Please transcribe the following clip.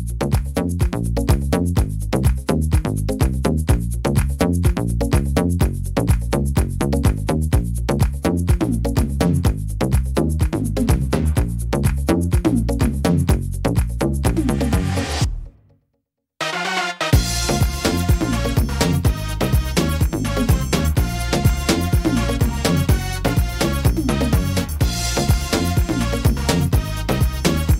(no speech)